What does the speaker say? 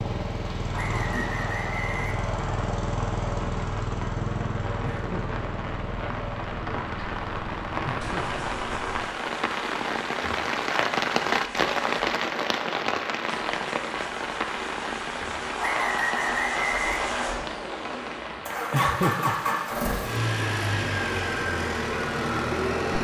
(no speech)